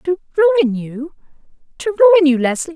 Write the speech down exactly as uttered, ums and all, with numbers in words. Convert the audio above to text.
To ruin you? To ruin you, Leslie?